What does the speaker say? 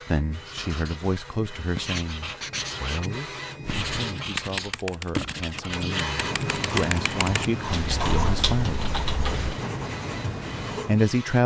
Then she heard a voice close to her saying, "Well?" And she saw before her a handsome lady, who asked why she had come to steal his flower. And as he traveled